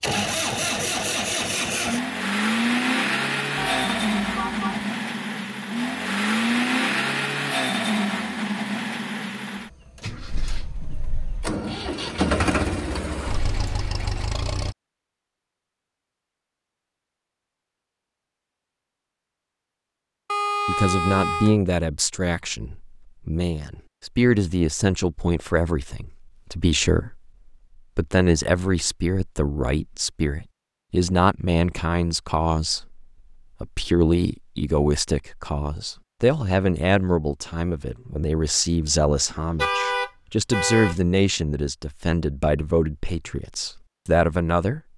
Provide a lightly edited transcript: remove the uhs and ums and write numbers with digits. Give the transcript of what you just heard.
Because of not being that abstraction, man. Spirit is the essential point for everything, to be sure. But then is every spirit the right spirit? Is not mankind's cause a purely egoistic cause? They'll have an admirable time of it when they receive zealous homage. Just observe the nation that is defended by devoted patriots. That of another,